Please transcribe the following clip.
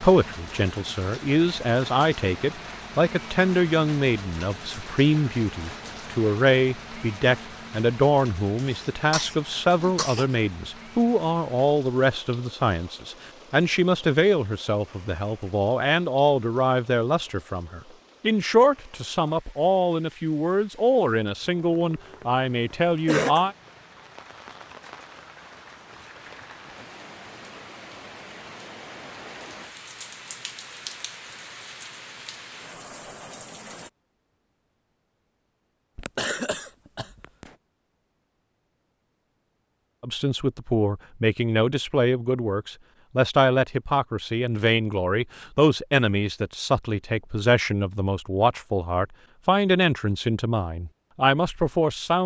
Poetry, gentle sir, is, as I take it, like a tender young maiden of supreme beauty, to array, bedeck, and adorn whom is the task of several other maidens, who are all the rest of the sciences, and she must avail herself of the help of all, and all derive their lustre from her. In short, to sum up all in a few words, or in a single one, I may tell you substance with the poor, making no display of good works, lest I let hypocrisy and vainglory, those enemies that subtly take possession of the most watchful heart, find an entrance into mine. I must perforce sound